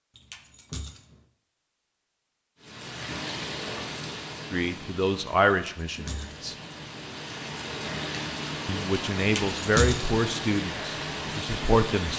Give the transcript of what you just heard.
3. To those Irish missionaries, which enables very poor students to support themselves